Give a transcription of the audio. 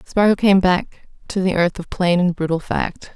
Sparkle came back to the earth of plain and brutal fact.